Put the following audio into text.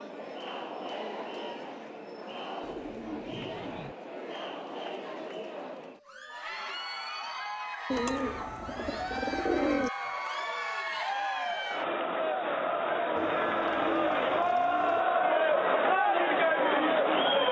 (no speech)